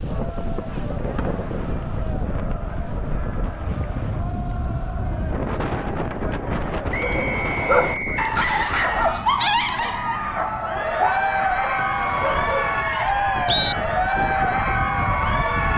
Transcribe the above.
(no speech)